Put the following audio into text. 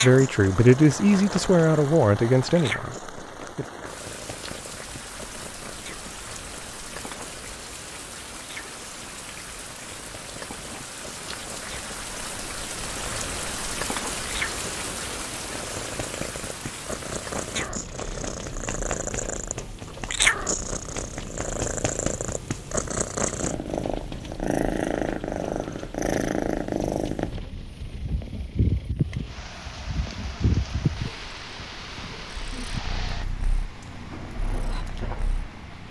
Very true, but it is easy to swear out a warrant against anyone.